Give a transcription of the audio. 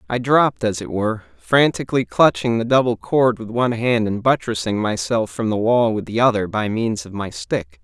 I dropped, as it were, frantically clutching the double cord with one hand and buttressing myself from the wall with the other by means of my stick.